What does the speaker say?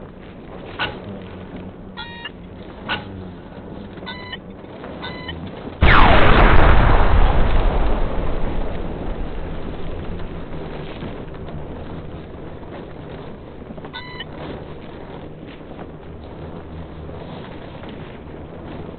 (no speech)